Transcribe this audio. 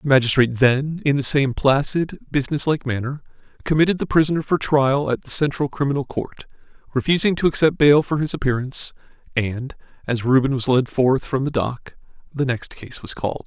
Magistrate then, in the same placid, businesslike manner, committed the prisoner for trial at the Central Criminal Court, refusing to accept bail for his appearance, and, as Reuben was led forth from the dock, the next case was called.